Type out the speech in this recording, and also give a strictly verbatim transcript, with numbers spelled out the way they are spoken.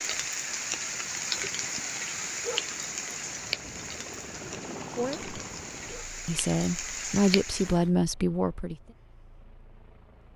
What? He said, my gypsy blood must be war pretty thick.